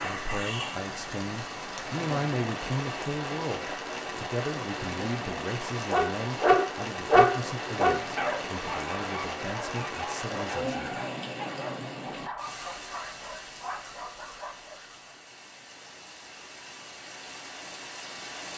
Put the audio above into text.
I pray, I exclaim, you and I may retain the full world. Together we can lead the races of men out of the darkness of ignorance into the light of advancement and civilization.